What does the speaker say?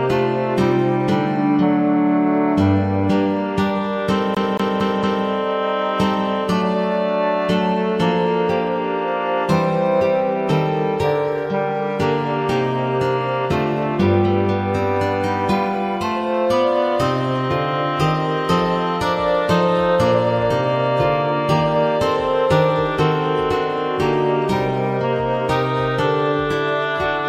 (no speech)